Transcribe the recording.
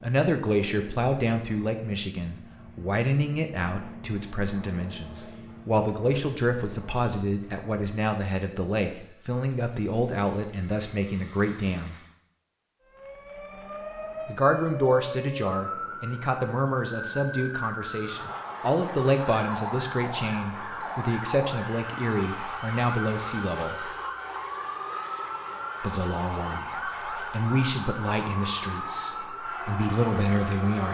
Another glacier plowed down through Lake Michigan, widening it out to its present dimensions, while the glacial drift was deposited at what is now the head of the lake, filling up the old outlet and thus making a great dam. The guardroom door stood ajar, and he caught the murmurs of subdued conversation. All of the lake bottoms of this great chain, with the exception of Lake Erie, are now below sea level. It's a long one, and we should put light in the streets and be little better than we are